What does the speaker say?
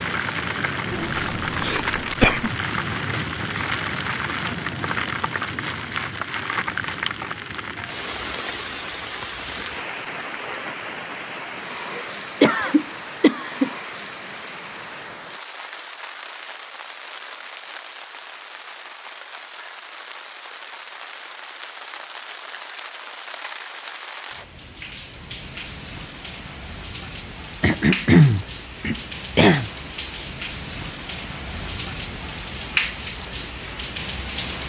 (no speech)